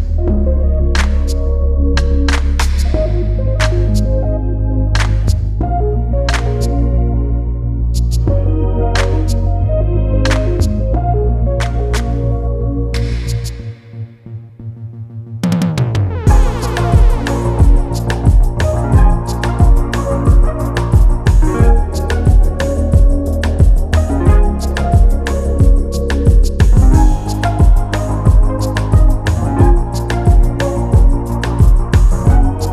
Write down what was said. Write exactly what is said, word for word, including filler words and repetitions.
(no speech)